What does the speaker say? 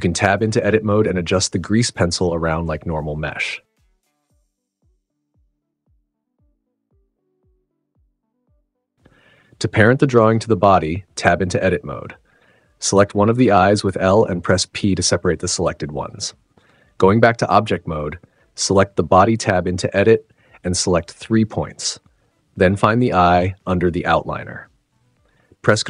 You can tab into edit mode and adjust the grease pencil around like normal mesh. To parent the drawing to the body, tab into edit mode. Select one of the eyes with L and press P to separate the selected ones. Going back to object mode, select the body tab into edit and select 3 points. Then find the eye under the outliner. Press